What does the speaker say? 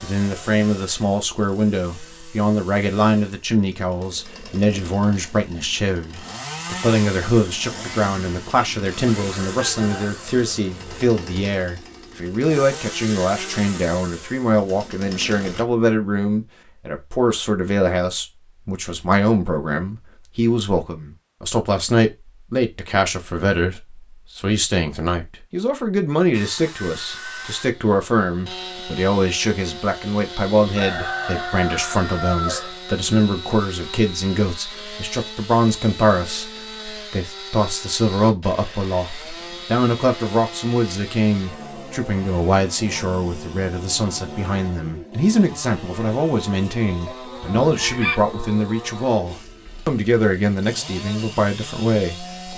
Within the frame of the small square window, beyond the ragged line of the chimney cowls, an edge of orange brightness showed. The thudding of their hoofs shook the ground, and the clash of their timbrels and the rustling of their tierces filled the air. If you really like catching the last train down, a 3-mile walk, and then sharing a double-bedded room at a poor sort of alehouse, which was my own programme, he was welcome. I stopped last night, late, to cash up for Vedder, so he's staying tonight. He's offered good money to stick to us, to stick to our firm, but he always shook his black and white piebald head, that brandished frontal bones, the dismembered quarters of kids and goats, they struck the bronze cantharis, they tossed the silver Ulba up aloft. Down a cleft of rocks and woods they came, trooping to a wide seashore with the red of the sunset behind them. And he's an example of what I've always maintained. The knowledge should be brought within the reach of all. Come together again the next evening, but by a different way.